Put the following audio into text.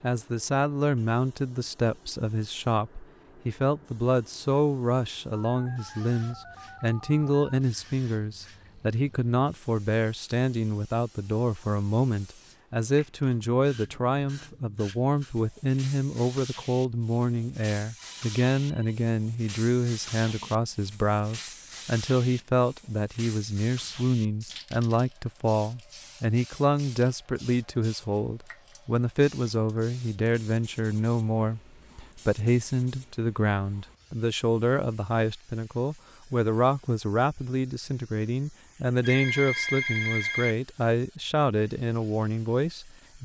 As the saddler mounted the steps of his shop he felt the blood so rush along his limbs and tingle in his fingers that he could not forbear standing without the door for a moment, as if to enjoy the triumph of the warmth within him over the cold morning air. Again and again he drew his hand across his brows, until he felt that he was near swooning and like to fall, and he clung desperately to his hold. When the fit was over he dared venture no more, but hastened to the ground, the shoulder of the highest pinnacle, where the rock was rapidly disintegrating and the danger of slipping was great. I shouted in a warning voice,